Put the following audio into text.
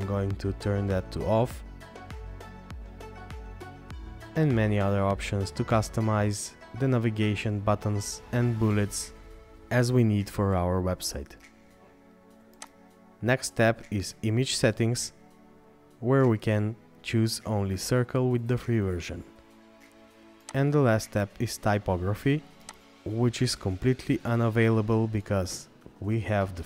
I'm going to turn that to off. And many other options to customize the navigation buttons and bullets as we need for our website. Next step is image settings, where we can choose only circle with the free version. And the last step is typography, which is completely unavailable because we have the